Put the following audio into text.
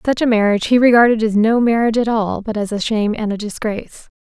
Such a marriage he regarded as no marriage at all, but as a shame and a disgrace.